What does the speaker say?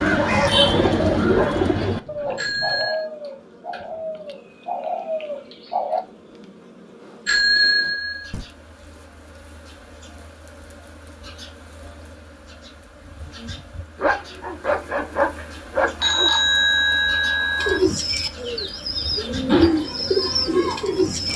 (no speech)